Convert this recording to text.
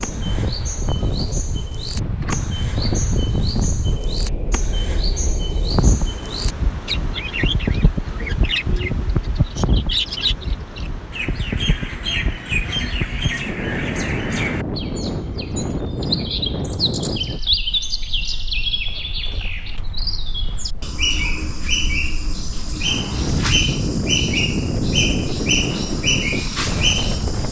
(no speech)